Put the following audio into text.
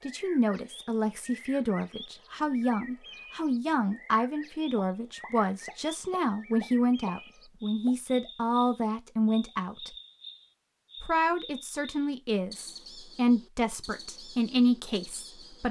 Did you notice, Alexei Fyodorovich, how young Ivan Fyodorovich was just now when he went out, when he said all that and went out? Proud it certainly is, and desperate in any case.